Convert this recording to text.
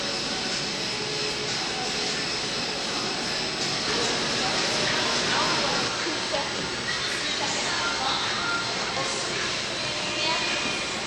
(no speech)